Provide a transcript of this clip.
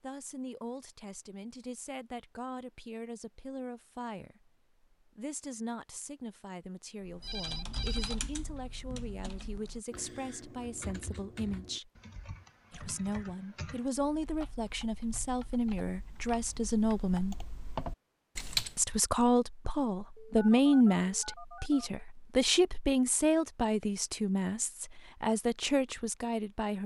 Thus in the Old Testament it is said that God appeared as a pillar of fire. This does not signify the material form. It is an intellectual reality which is expressed by a sensible image. It was no one. It was only the reflection of himself in a mirror, dressed as a nobleman. It was called Paul, the mainmast Peter. The ship being sailed by these two masts, as the church was guided by her